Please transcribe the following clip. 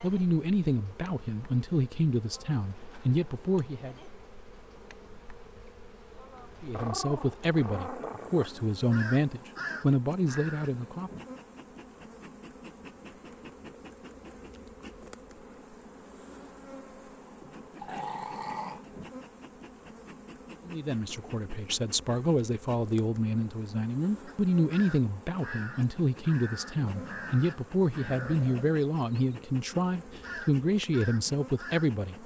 Nobody knew anything about him until he came to this town, and yet before he had himself with everybody, of course to his own advantage. When a body's laid out in the coffin, only then, Mr. Quarterpage, said Spargo as they followed the old man into his dining room. Nobody knew anything about him until he came to this town, and yet before he had been here very long he had contrived to ingratiate himself with everybody,